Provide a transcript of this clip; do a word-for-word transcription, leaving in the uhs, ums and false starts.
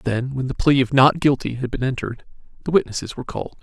Then, when the plea of not guilty had been entered, the witnesses were called.